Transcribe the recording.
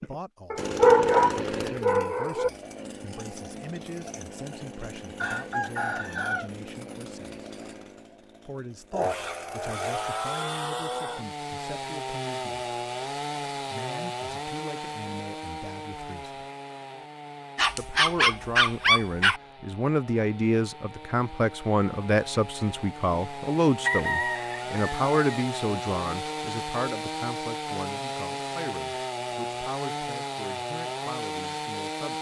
Thought alter is universal, embraces images and sense impressions without resorting to imagination or sense. For it is thought which has thus defined the universal from the conceptual point of view. Man is a two-legged animal endowed with reason. The power of drawing iron is one of the ideas of the complex one of that substance we call a lodestone, and a power to be so drawn is a part of the complex one we call iron, which powers transfer inherent qualities